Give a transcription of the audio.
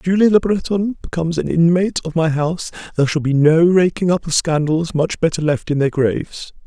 Julie Le Breton becomes an inmate of my house, there shall be no raking up of scandals much better left in their graves.